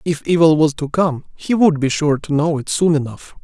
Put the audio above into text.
If evil was to come, he would be sure to know it soon enough.